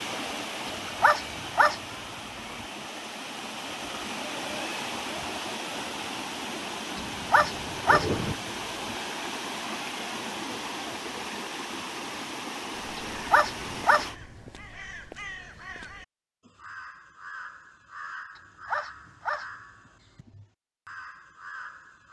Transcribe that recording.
(no speech)